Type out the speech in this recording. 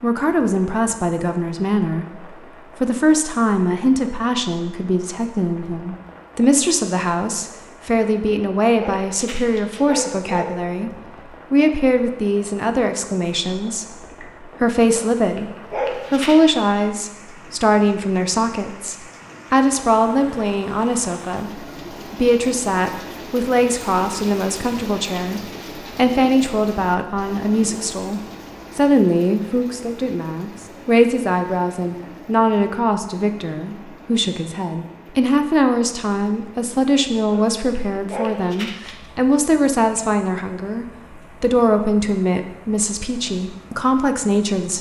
Ricardo was impressed by the governor's manner. For the first time, a hint of passion could be detected in him. The mistress of the house, fairly beaten away by a superior force of vocabulary, reappeared with these and other exclamations, her face livid, her foolish eyes starting from their sockets. Ada sprawled limply on a sofa. Beatrice sat, with legs crossed in the most comfortable chair, and Fanny twirled about on a music stool. Suddenly, Fuchs looked at Max, raised his eyebrows, and nodded across to Victor, who shook his head. In half an hour's time, a sluttish meal was prepared for them, and whilst they were satisfying their hunger, the door opened to admit Mrs. Peachy. The complex nature of the